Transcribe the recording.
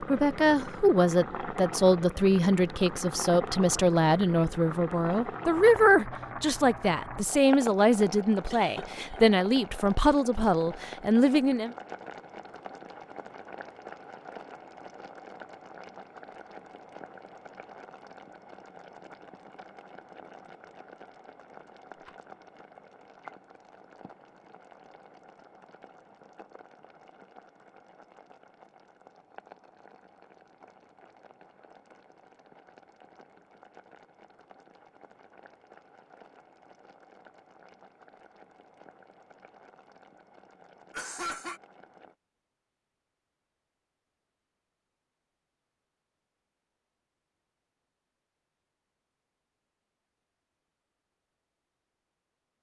Rebecca, who was it that sold the 300 cakes of soap to Mr. Ladd in North Riverboro? The river! Just like that, the same as Eliza did in the play. Then I leaped from puddle to puddle, and living in...